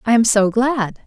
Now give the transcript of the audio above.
I am so glad.